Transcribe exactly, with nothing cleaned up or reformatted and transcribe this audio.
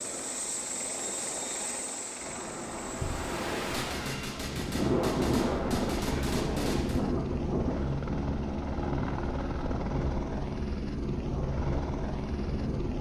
(no speech)